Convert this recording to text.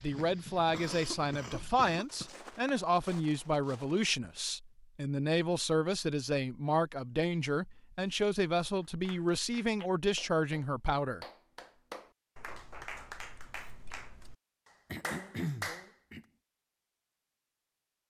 The red flag is a sign of defiance and is often used by revolutionists. In the naval service, it is a mark of danger and shows a vessel to be receiving or discharging her powder.